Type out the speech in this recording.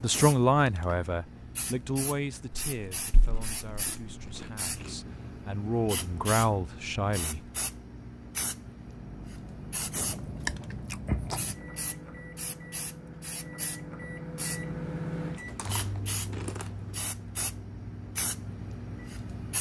The strong lion, however, licked always the tears that fell on Zarathustra's hands, and roared and growled shyly.